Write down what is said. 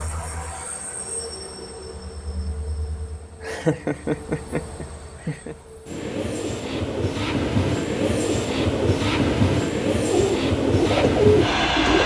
(no speech)